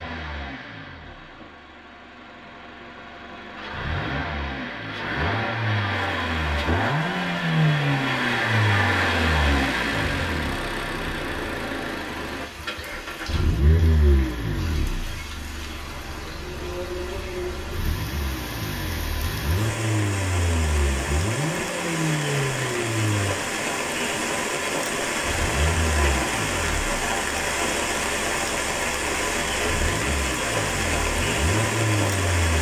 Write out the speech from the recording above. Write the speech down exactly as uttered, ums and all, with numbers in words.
(no speech)